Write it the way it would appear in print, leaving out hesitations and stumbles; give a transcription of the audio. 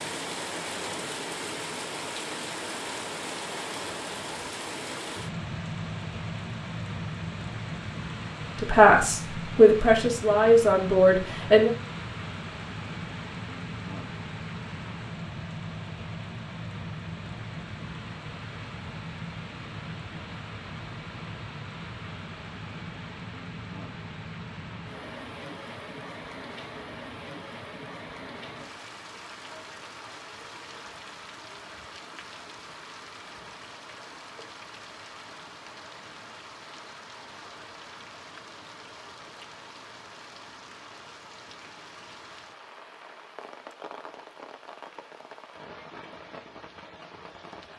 To pass, with precious lives on board, and